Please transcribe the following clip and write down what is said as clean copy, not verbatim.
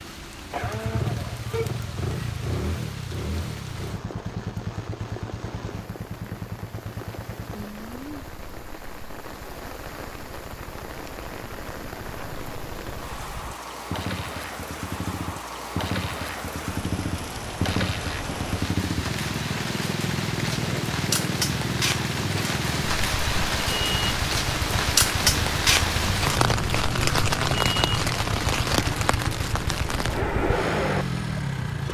(no speech)